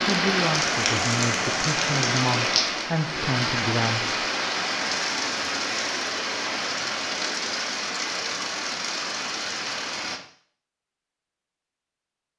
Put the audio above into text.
Every article was made the picture of monks and scented grass.